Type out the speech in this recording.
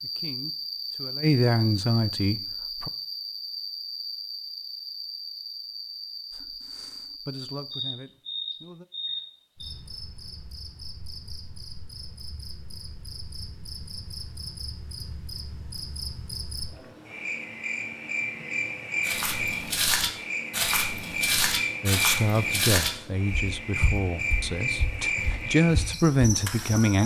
The king, to allay their anxiety, but as luck would have it, they'd starved to death ages before, just to prevent it becoming